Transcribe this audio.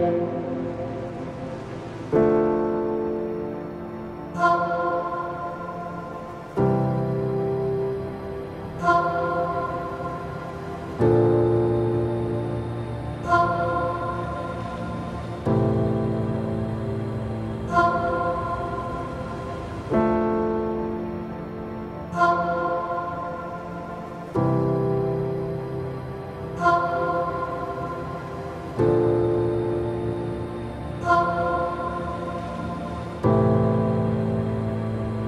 (no speech)